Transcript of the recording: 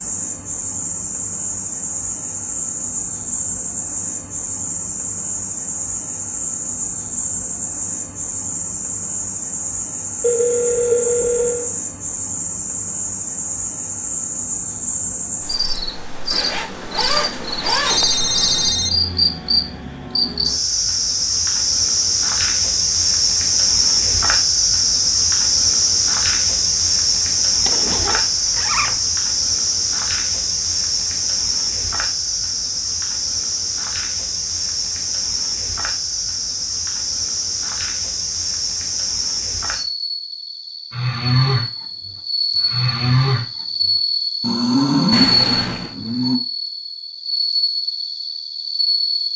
(no speech)